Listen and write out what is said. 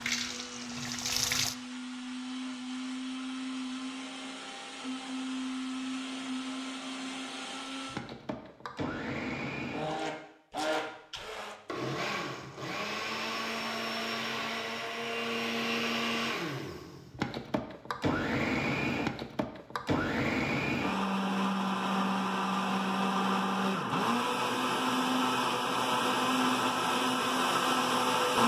(no speech)